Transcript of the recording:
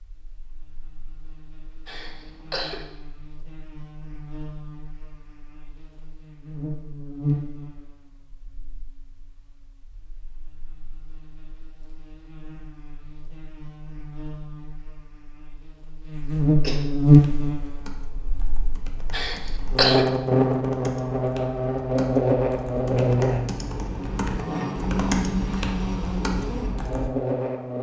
(no speech)